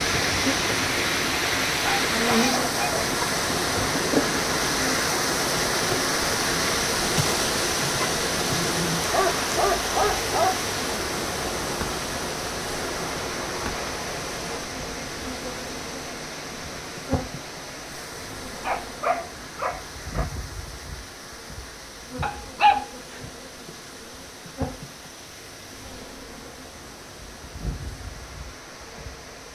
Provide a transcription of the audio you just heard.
(no speech)